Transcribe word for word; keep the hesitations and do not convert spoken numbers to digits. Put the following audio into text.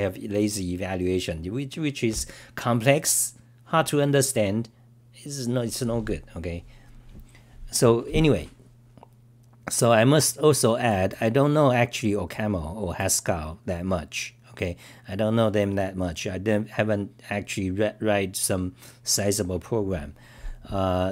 have lazy evaluation, which which is complex, hard to understand. It's no, it's no good. Okay. So anyway, so I must also add, I don't know actually OCaml or Haskell that much. Okay, I don't know them that much. I don't, haven't actually read write some sizable program. Uh,